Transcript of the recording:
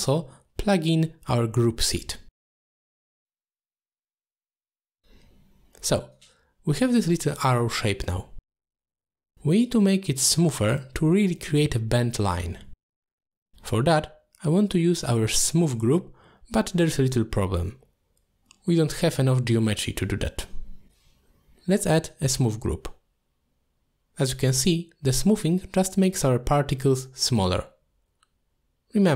also plug in our group seed. So, we have this little arrow shape now. We need to make it smoother to really create a bent line. For that, I want to use our smooth group, but there's a little problem. We don't have enough geometry to do that. Let's add a smooth group. As you can see, the smoothing just makes our particles smaller. Remember,